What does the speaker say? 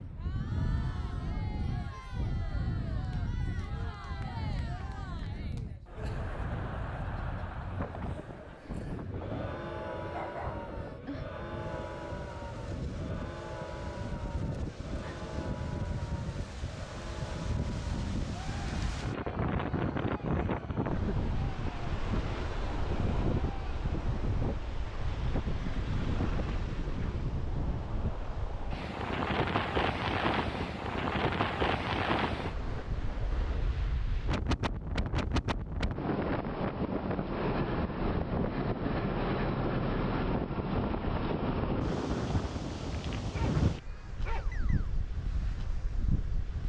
(no speech)